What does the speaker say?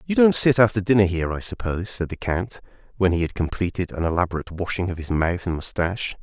"You don't sit after dinner here, I suppose," said the Count, when he had completed an elaborate washing of his mouth and moustache.